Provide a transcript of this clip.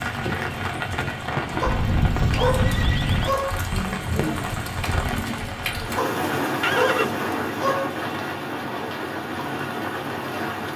(no speech)